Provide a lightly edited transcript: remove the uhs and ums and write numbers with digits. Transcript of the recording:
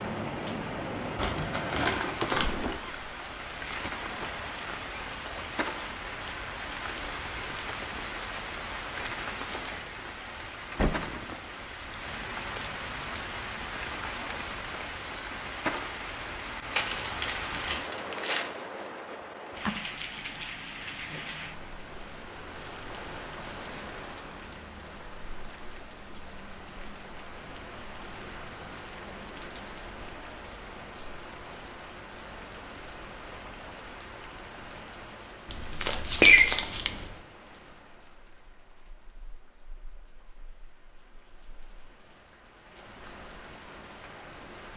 (no speech)